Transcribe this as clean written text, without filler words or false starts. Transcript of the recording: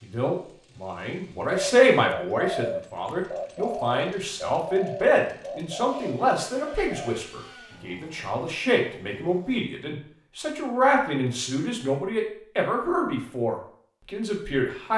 You don't mind what I say, my boy, said the father. You'll find yourself in bed in something less than a pig's whisper. He gave the child a shake to make him obedient, and such a rattling ensued as nobody had ever heard before. Giddens appeared